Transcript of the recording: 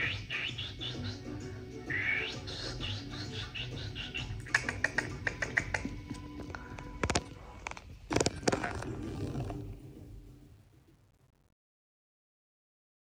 (no speech)